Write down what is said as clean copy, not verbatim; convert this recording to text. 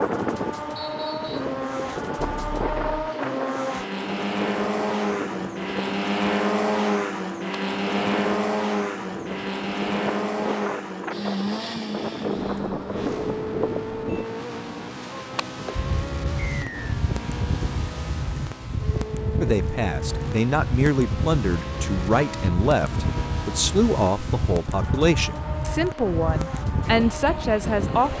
They passed, they not merely plundered to right and left, but slew off the whole population. Simple one, and such as has often